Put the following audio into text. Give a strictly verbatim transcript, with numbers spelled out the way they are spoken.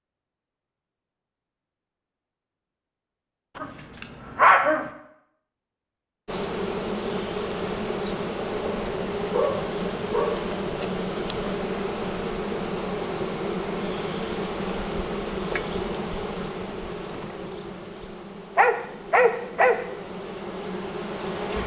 (no speech)